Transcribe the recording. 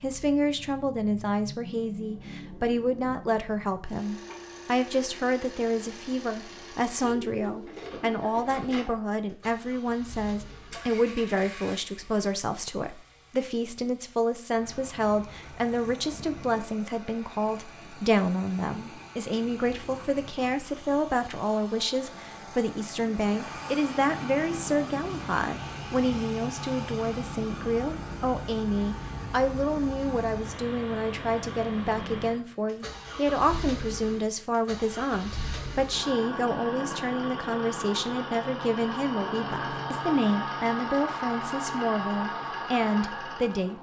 His fingers trembled and his eyes were hazy, but he would not let her help him. "I have just heard that there is a fever at Sondrio, and all that neighbourhood, and every one says it would be very foolish to expose ourselves to it." The feast in its fullest sense was held, and the richest of blessings had been called down on them. "Is Amy grateful for the care?" said Philip, "after all our wishes for the eastern bank? It is that very Sir Galahad, when he kneels to adore the St. Graal. Oh, Amy, I little knew what I was doing when I tried to get him back again for you." He had often presumed as far with his aunt, but she, though always turning the conversation, had never given him a wee laugh. "Is the name Amabel Frances Morville, and the date?"